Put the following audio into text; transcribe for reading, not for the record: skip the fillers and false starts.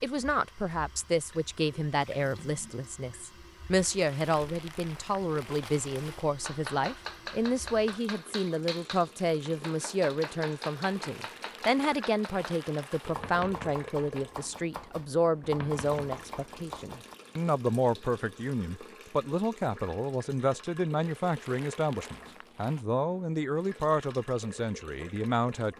It was not, perhaps, this which gave him that air of listlessness. Monsieur had already been tolerably busy in the course of his life. In this way he had seen the little cortege of Monsieur return from hunting, then had again partaken of the profound tranquility of the street, absorbed in his own expectation. Of the more perfect union, but little capital was invested in manufacturing establishments, and though in the early part of the present century the amount had